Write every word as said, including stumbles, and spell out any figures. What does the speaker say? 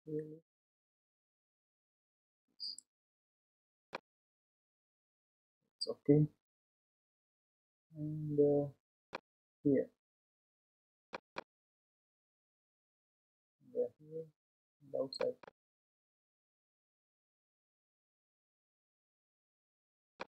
Really? It's okay. And uh, here, and uh, here, and outside.